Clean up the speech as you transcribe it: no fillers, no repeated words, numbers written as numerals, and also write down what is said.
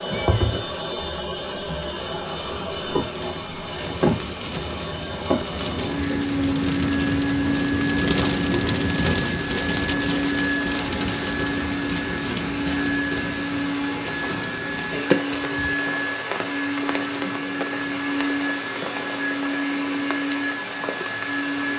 (no speech)